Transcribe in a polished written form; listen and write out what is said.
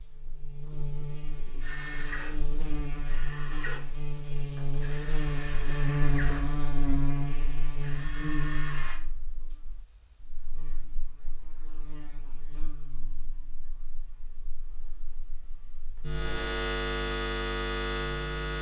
(no speech)